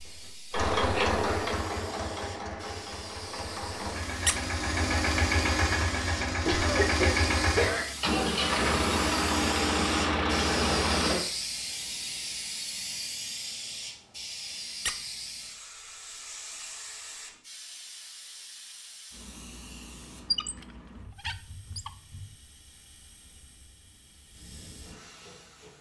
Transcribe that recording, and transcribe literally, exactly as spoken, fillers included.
(no speech)